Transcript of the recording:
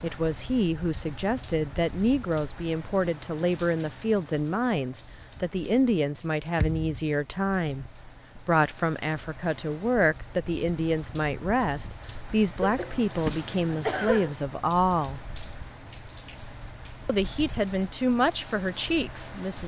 It was he who suggested that Negroes be imported to labor in the fields and mines, that the Indians might have an easier time. Brought from Africa to work, that the Indians might rest, these black people became the slaves of all. The heat had been too much for her cheeks. Mrs.